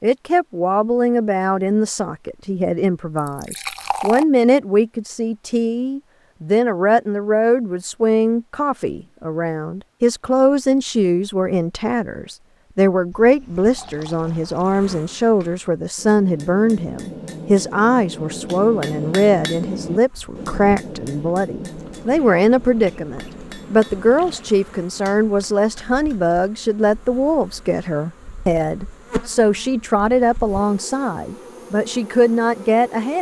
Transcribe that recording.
It kept wobbling about in the socket he had improvised. 1 minute we could see tea, then a rut in the road would swing coffee around. His clothes and shoes were in tatters. There were great blisters on his arms and shoulders where the sun had burned him. His eyes were swollen and red, and his lips were cracked and bloody. They were in a predicament, but the girl's chief concern was lest Honeybug should let the wolves get her head. So she trotted up alongside, but she could not get ahead.